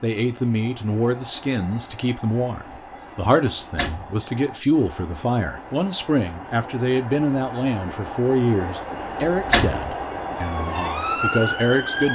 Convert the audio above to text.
They ate the meat and wore the skins to keep them warm. The hardest thing was to get fuel for the fire. One spring, after they had been in that land for 4 years, Eric said, because Eric's good